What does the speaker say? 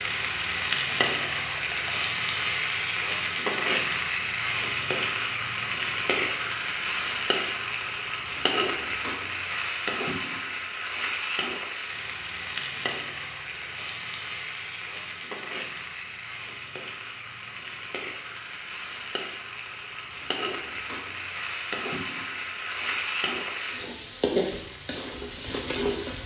(no speech)